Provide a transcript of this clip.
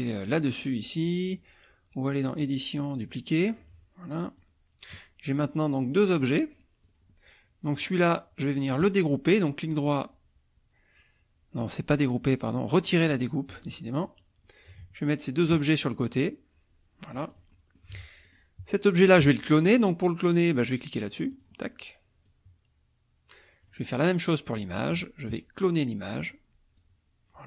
là-dessus ici, on va aller dans édition, dupliquer, voilà. J'ai maintenant donc deux objets, donc celui-là, je vais venir le dégrouper, donc clic droit, non c'est pas dégrouper, pardon, retirer la découpe, décidément. Je vais mettre ces deux objets sur le côté, voilà. Cet objet-là, je vais le cloner, donc pour le cloner, je vais cliquer là-dessus, tac. Je vais faire la même chose pour l'image, je vais cloner l'image.